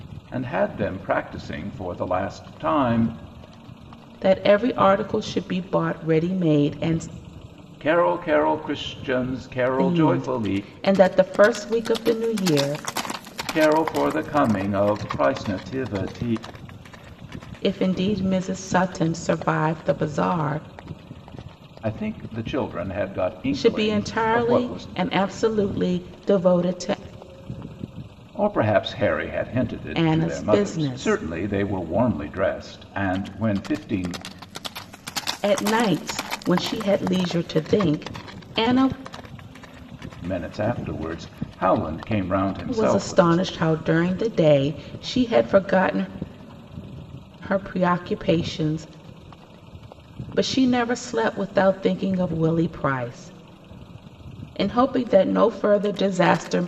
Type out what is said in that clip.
and had them practicing for the last time, that every article should be bought ready-made, and carol, carol, Christians, carol joyfully, and that the first week of the new year, carol for the coming of Christ's nativity. If indeed Mrs. Sutton survived the bazaar, I think the children had got inkling should be entirely and absolutely devoted to, or perhaps Harry had hinted it Anna's to their mothers. Business. Certainly they were warmly dressed, and when 15 at nights, when she had leisure to think, Anna, minutes afterwards, Howland came round himself, was astonished how during the day she had forgotten her preoccupations, but she never slept without thinking of Willie Price, and hoping that no further disaster